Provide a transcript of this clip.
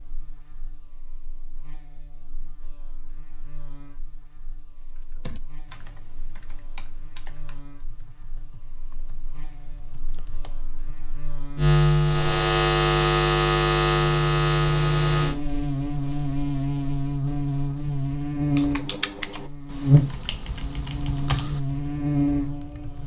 (no speech)